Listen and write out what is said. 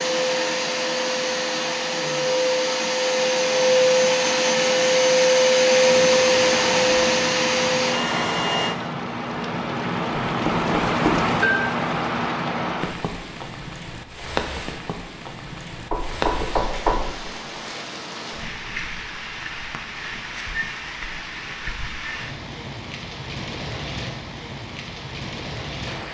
(no speech)